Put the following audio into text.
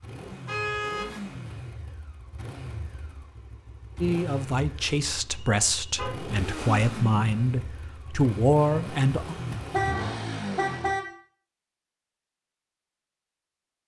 Of thy chaste breast and quiet mind to war and